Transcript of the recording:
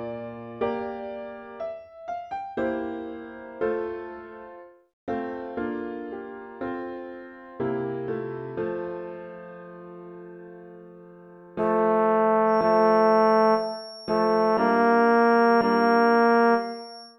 (no speech)